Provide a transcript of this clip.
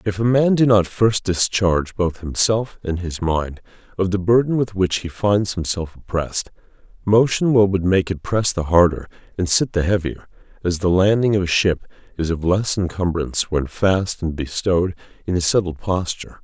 If a man do not first discharge both himself and his mind of the burden with which he finds himself oppressed, motion would make it press the harder and sit the heavier, as the landing of a ship is of less encumbrance when fast and bestowed in a settled posture.